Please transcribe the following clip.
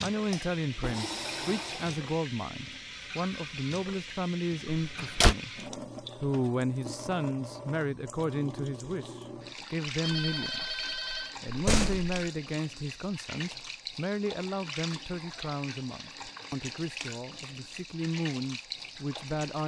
I know an Italian prince, rich as a gold mine, one of the noblest families in Tuscany, who, when his sons married according to his wish, gave them millions, and when they married against his consent, merely allowed them 30 crowns a month. Monte Cristo of the sickly moon, which bad